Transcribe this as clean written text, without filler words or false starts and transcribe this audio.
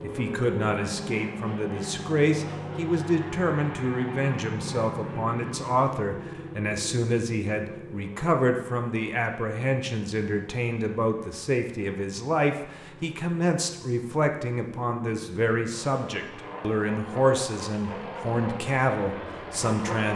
If he could not escape from the disgrace, he was determined to revenge himself upon its author, and as soon as he had recovered from the apprehensions entertained about the safety of his life, he commenced reflecting upon this very subject. In horses and horned cattle, some